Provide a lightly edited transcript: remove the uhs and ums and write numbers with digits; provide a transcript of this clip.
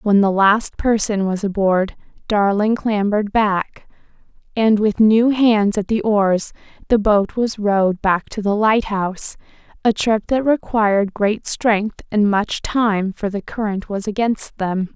When the last person was aboard, Darling clambered back, and with new hands at the oars, the boat was rowed back to the lighthouse, a trip that required great strength and much time, for the current was against them.